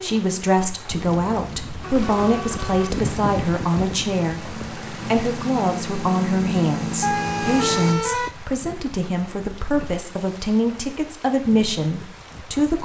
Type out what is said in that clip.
She was dressed to go out. Her bonnet was placed beside her on a chair, and her gloves were on her hands. Patience presented to him for the purpose of obtaining tickets of admission to the